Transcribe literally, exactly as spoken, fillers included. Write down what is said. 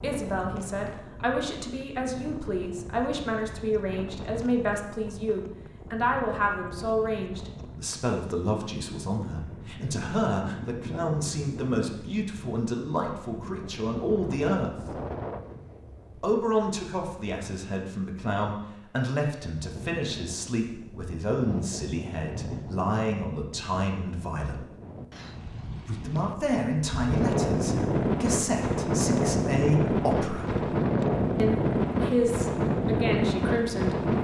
Isabel, he said, I wish it to be as you please. I wish matters to be arranged as may best please you, and I will have them so arranged. The spell of the love juice was on her, and to her the clown seemed the most beautiful and delightful creature on all the earth. Oberon took off the ass's head from the clown and left him to finish his sleep with his own silly head lying on the timed violin. Read the mark there in tiny letters. Cassette six A Opera. In his... Again she crimsoned.